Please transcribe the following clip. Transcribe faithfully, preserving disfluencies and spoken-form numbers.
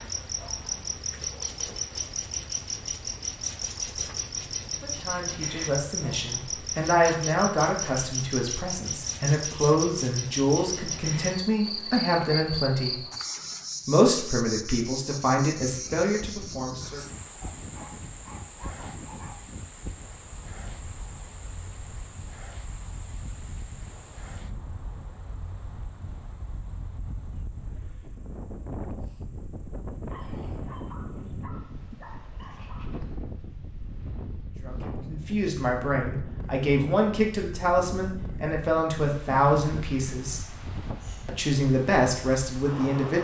Time teaches us submission, and I have now got accustomed to his presence, and if clothes and jewels could content me, I have them in plenty. Most primitive peoples defined it as failure to perform certain... Drunken confused my brain. I gave one kick to the talisman, and it fell into a thousand pieces. Choosing the best rested with the individual.